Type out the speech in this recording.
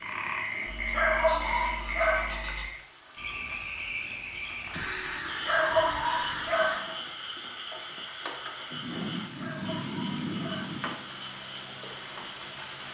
(no speech)